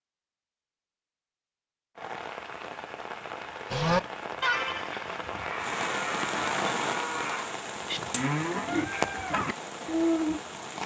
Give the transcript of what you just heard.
(no speech)